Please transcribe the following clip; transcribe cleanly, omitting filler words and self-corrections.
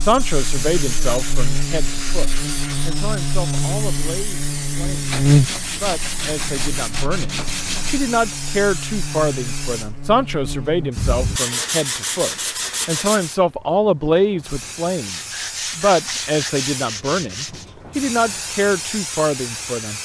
Sancho surveyed himself from head to foot, and saw himself all ablaze with flame. But, as they did not burn him, he did not care 2 farthings for them. Sancho surveyed himself from head to foot, and saw himself all ablaze with flame. But, as they did not burn him, he did not care 2 farthings for them.